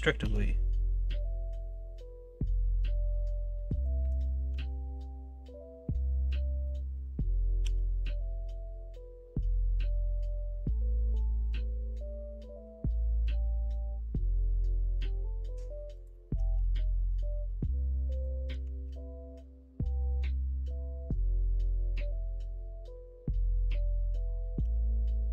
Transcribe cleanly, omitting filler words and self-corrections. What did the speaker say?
restrictively.